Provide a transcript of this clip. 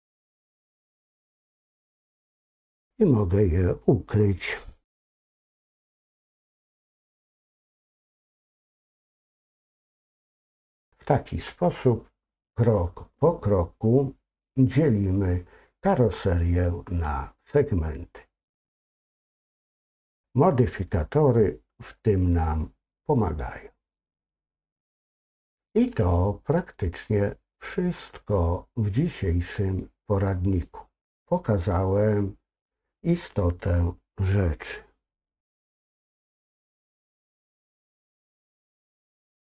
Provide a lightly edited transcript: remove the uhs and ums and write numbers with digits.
I mogę je ukryć. W taki sposób, krok po kroku, dzielimy karoserię na segmenty. Modyfikatory w tym nam pomagają. I to praktycznie wszystko w dzisiejszym poradniku. Pokazałem istotę rzeczy.